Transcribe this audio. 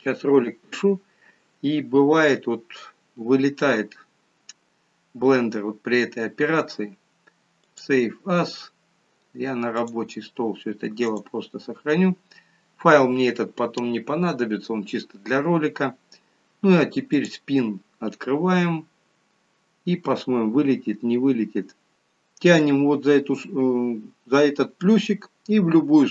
Сейчас ролик пишу, и бывает, вот вылетает Blender вот при этой операции. Save as. Я на рабочий стол все это дело просто сохраню. Файл мне этот потом не понадобится, он чисто для ролика. Ну а теперь спин открываем. И посмотрим, вылетит, не вылетит. Тянем вот за этот плюсик и в любую